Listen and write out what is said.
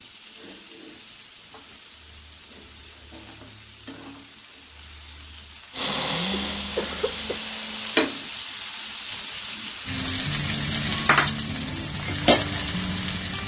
(no speech)